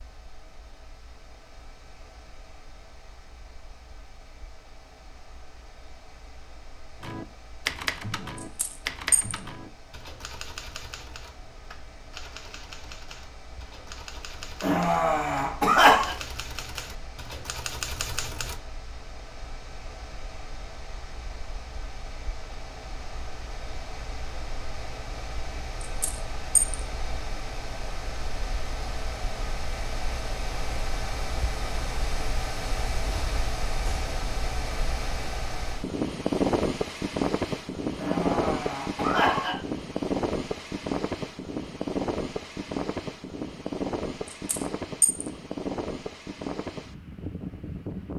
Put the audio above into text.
(no speech)